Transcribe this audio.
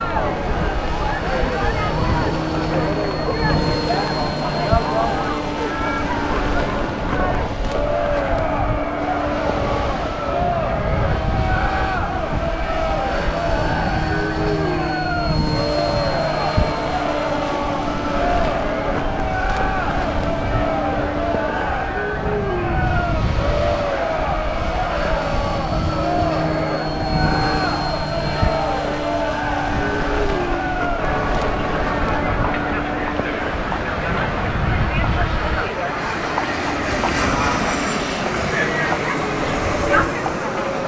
(no speech)